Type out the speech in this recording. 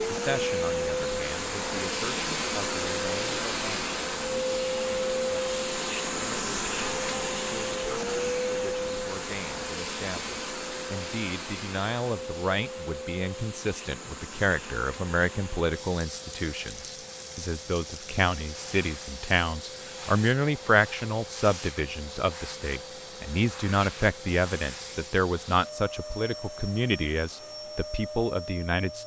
Possession, on the other hand, was the assertion of the inalienable rights of persons in respect of which every belonged to a purpose for which it was ordained and established. Indeed, the denial of the right would be inconsistent with the character of American political institutions, as those of counties, cities, and towns are merely fractional subdivisions of the State, and these do not affect the evidence that there was not such a political community as the people of the United States.